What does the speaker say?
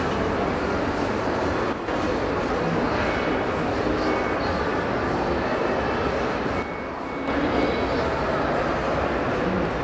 (no speech)